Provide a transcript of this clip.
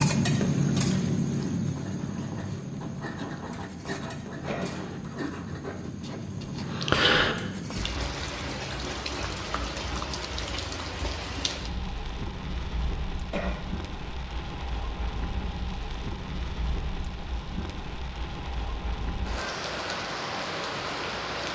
(no speech)